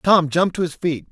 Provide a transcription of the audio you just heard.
Tom jumped to his feet.